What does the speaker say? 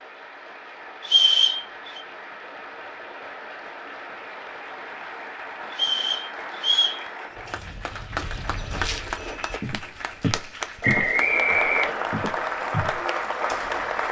(no speech)